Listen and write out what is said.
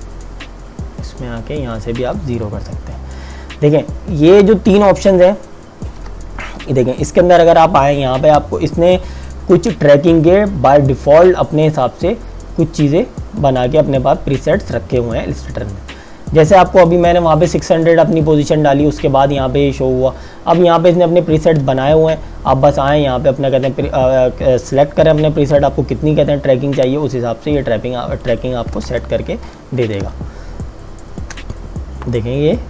इसमें आके यहाँ से भी आप 0 कर सकते हैं। देखें ये जो 3 ऑप्शन हैं, देखें इसके अंदर अगर आप आए यहाँ पे आपको इसने कुछ ट्रैकिंग के बाय डिफ़ॉल्ट अपने हिसाब से कुछ चीज़ें बना के अपने पास प्रीसेट्स रखे हुए हैं इलस्ट्रेटर में। जैसे आपको अभी मैंने वहाँ पे 600 अपनी पोजीशन डाली, उसके बाद यहाँ पे शो हुआ। अब यहाँ पे इसने अपने प्रीसेट्स बनाए हुए हैं, आप बस आएँ यहाँ पे अपना कहते हैं सिलेक्ट करें अपने प्रीसेट, आपको कितनी कहते हैं ट्रैकिंग चाहिए, उस हिसाब से ये ट्रैकिंग आपको सेट करके दे देगा। देखें ये